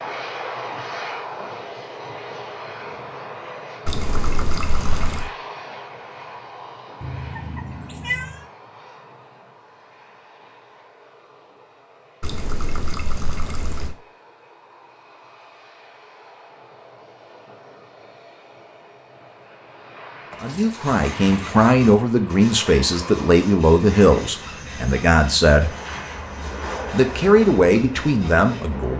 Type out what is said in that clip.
A new cry came crying over the green spaces that lay below the hills, and the gods said, "That carried away between them a golden